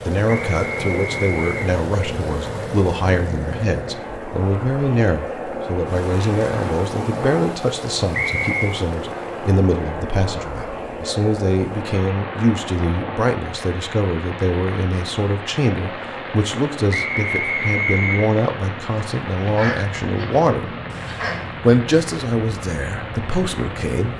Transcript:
The narrow cut through which they were now rushed was a little higher than their heads, and was very narrow, so that by raising their elbows they could barely touch the sides to keep themselves in the middle of the passageway. As soon as they became used to the brightness, they discovered that they were in a sort of chamber which looked as if it had been worn out by constant and long action of water. When just as I was there, the postman came